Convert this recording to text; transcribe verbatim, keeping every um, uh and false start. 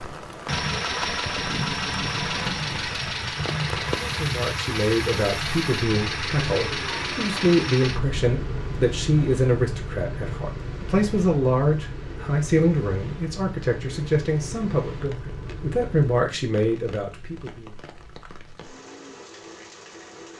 Remark she made about people being cattle gives me the impression that she is an aristocrat at heart. The place was a large, high-ceilinged room, its architecture suggesting some public building. With that remark she made about people being